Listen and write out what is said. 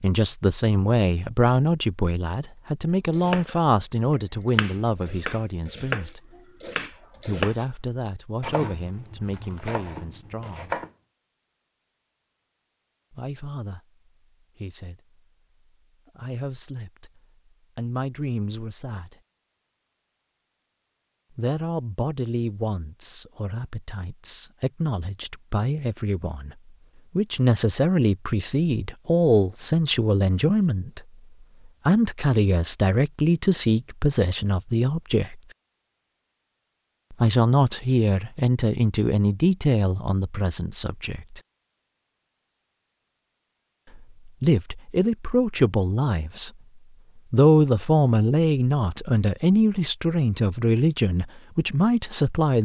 In just the same way, a brown Ojibwe lad had to make a long fast in order to win the love of his guardian spirit, who would after that watch over him to make him brave and strong. "My father," he said, "I have slept, and my dreams were sad. There are bodily wants or appetites acknowledged by everyone, which necessarily precede all sensual enjoyment, and carry us directly to seek possession of the object. I shall not here enter into any detail on the present subject. Lived irreproachable lives, though the former lay not under any restraint of religion which might supply